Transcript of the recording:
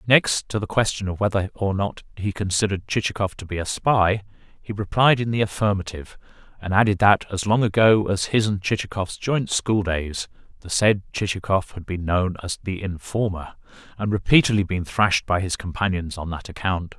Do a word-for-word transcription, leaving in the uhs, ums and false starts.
Next, to the question of whether or not he considered Chichikov to be a spy, he replied in the affirmative, and added that as long ago as his and Chichikov's joint school days, the said Chichikov had been known as the informer, and repeatedly been thrashed by his companions on that account.